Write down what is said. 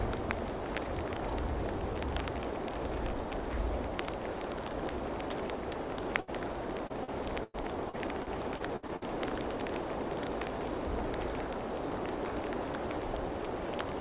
(no speech)